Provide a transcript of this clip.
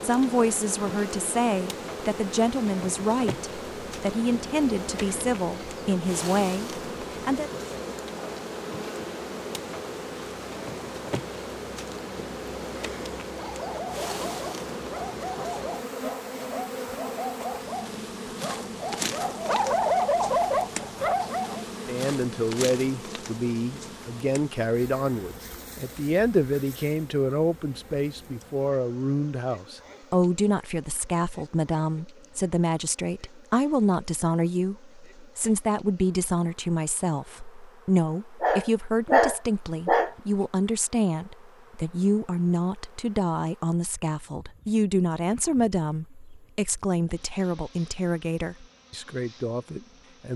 Some voices were heard to say that the gentleman was right, that he intended to be civil in his way, and that until ready to be again carried onwards. At the end of it, he came to an open space before a ruined house. "Oh, do not fear the scaffold, madame," said the magistrate. "I will not dishonor you, since that would be dishonor to myself. No, if you have heard me distinctly, you will understand that you are not to die on the scaffold." "You do not answer, madame," exclaimed the terrible interrogator. He scraped off it